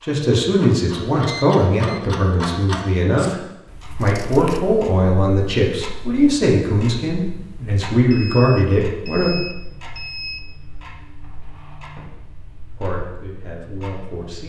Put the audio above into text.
Just as soon as it's once going, it ought to burn smoothly enough. Might pour coal oil on the chips. What do you say, Coonskin? As we regarded it, what a... Or it could have well foreseen.